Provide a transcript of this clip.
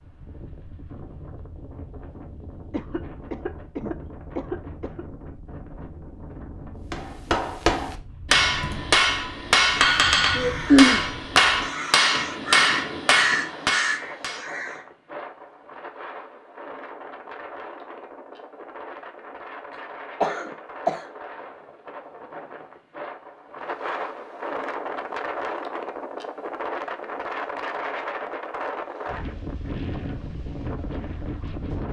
(no speech)